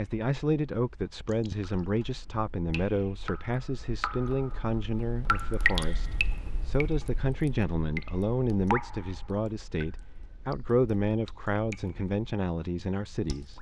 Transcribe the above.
As the isolated oak that spreads his umbrageous top in the meadow surpasses his spindling congener of the forest, so does the country gentleman, alone in the midst of his broad estate, outgrow the man of crowds and conventionalities in our cities.